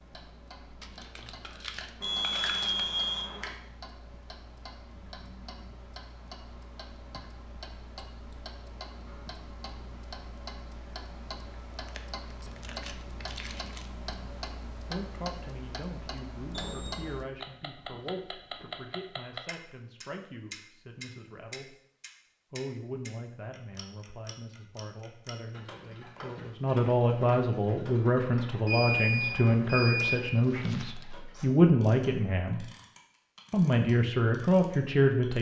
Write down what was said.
Don't talk to me, don't, you brute, for fear I should be provoked to forget my set and strike you, said Mrs. Rattle. Oh, you wouldn't like that, ma'am, replied Mrs. Bartle, rather hastily, for it was not at all advisable, with reference to the lodgings, to encourage such notions. You wouldn't like it, ma'am. Come, my dear sir, draw up your chair to the table.